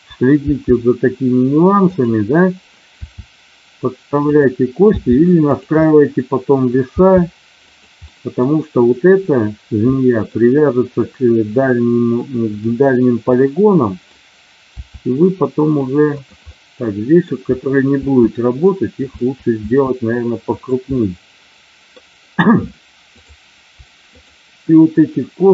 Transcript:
следите за такими нюансами, да, подставляйте кости или настраивайте потом веса, потому что вот эта змея привяжется к дальним полигонам, и вы потом уже, так, здесь вот, которые не будут работать, их лучше сделать, наверное, покрупнее. И вот эти